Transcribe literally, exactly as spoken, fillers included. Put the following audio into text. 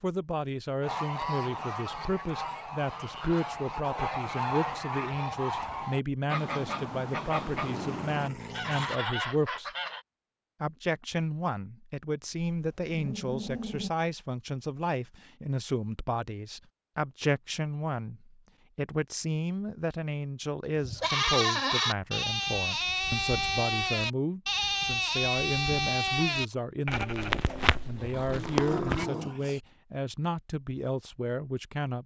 For the bodies are assumed merely for this purpose, that the spiritual properties and works of the angels may be manifested by the properties of man and of his works. Objection one. It would seem that the angels exercise functions of life in assumed bodies. Objection one. It would seem that an angel is composed of matter and form, and such bodies are moved, since they are in them as movies are in the moved, and they are here in such a way as not to be elsewhere, which cannot